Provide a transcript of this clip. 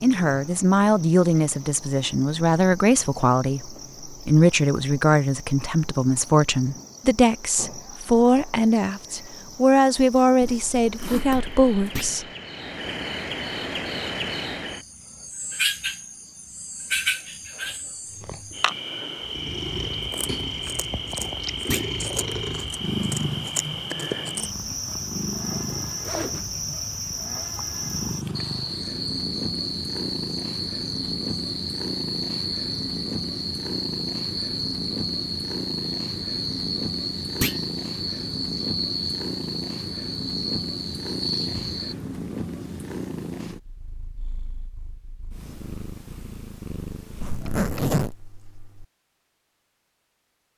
In her, this mild yieldingness of disposition was rather a graceful quality. In Richard, it was regarded as a contemptible misfortune. The decks, fore and aft, were, as we have already said, without bulwarks.